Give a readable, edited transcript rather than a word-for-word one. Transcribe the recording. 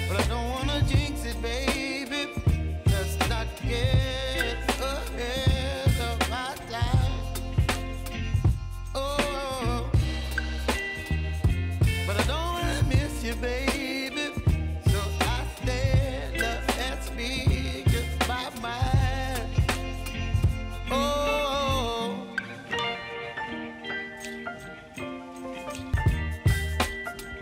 but I don't wanna jinx it, baby. Let's not get ahead of my time. Oh, but I don't wanna miss you, baby. So I stand up and speak just my mind. Oh,